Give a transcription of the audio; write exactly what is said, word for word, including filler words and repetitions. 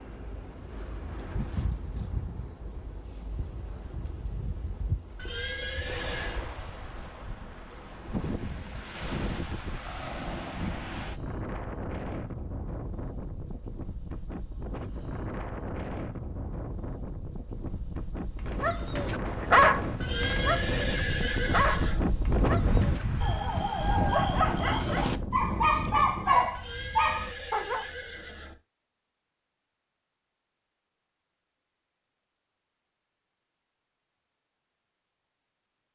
(no speech)